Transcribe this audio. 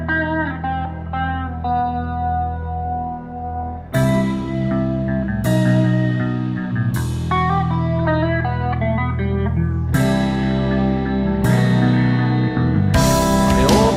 (no speech)